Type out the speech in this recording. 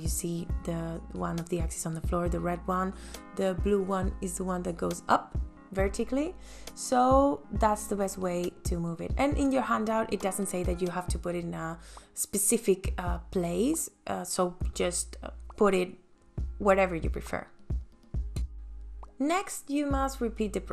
You see the one of the axes on the floor, the red one. The blue one is the one that goes up vertically. So that's the best way to move it. And in your handout, it doesn't say that you have to put it in a specific place. So just put it wherever you prefer. Next, you must repeat the